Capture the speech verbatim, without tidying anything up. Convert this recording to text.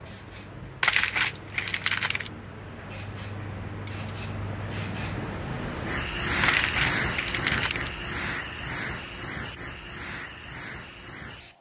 (no speech)